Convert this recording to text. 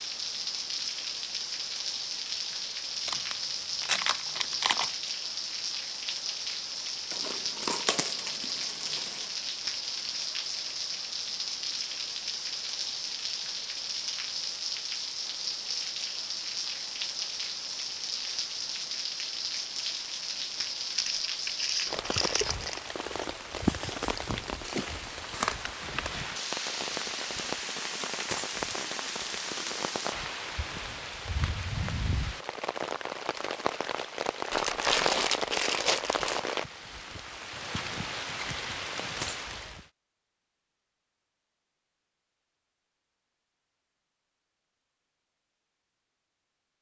(no speech)